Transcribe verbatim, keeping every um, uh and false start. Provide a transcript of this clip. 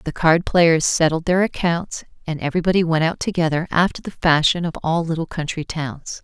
The card players settled their accounts, and everybody went out together after the fashion of all little country towns.